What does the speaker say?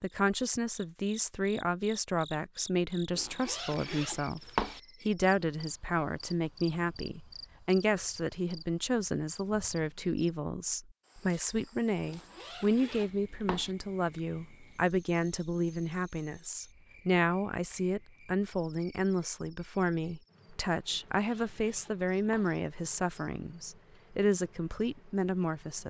The consciousness of these 3 obvious drawbacks made him distrustful of himself. He doubted his power to make me happy, and guessed that he had been chosen as the lesser of 2 evils. My sweet Renee, when you gave me permission to love you, I began to believe in happiness. Now I see it unfolding endlessly before me. Tush, I have effaced the very memory of his sufferings. It is a complete metamorphosis.